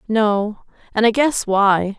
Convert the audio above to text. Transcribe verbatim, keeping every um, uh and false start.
No, and I guess why.